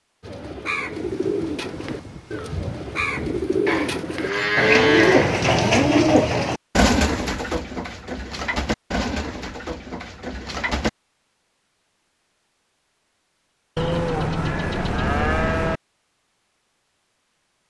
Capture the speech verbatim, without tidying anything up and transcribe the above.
(no speech)